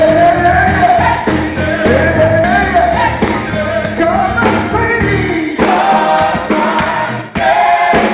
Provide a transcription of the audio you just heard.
(no speech)